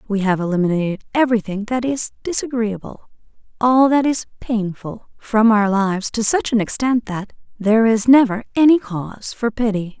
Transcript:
We have eliminated everything that is disagreeable, all that is painful, from our lives to such an extent that there is never any cause for pity.